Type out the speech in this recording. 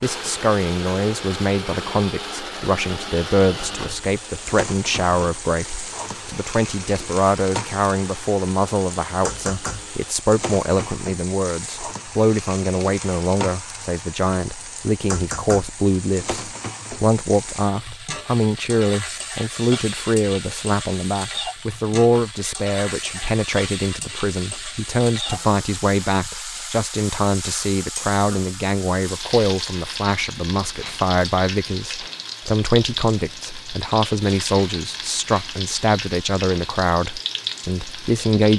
This scurrying noise was made by the convicts rushing to their berths to escape the threatened shower of grape. To the 20 desperadoes cowering before the muzzle of the howitzer, it spoke more eloquently than words. "Blowed if I'm gonna wait no longer," says the giant, licking his coarse blued lips. Blunt walked aft, humming cheerily, and saluted Frere with a slap on the back. With the roar of despair which had penetrated into the prison, he turned to fight his way back, just in time to see the crowd in the gangway recoil from the flash of the musket fired by Vickers. Some 20 convicts and half as many soldiers struck and stabbed at each other in the crowd, and disengaging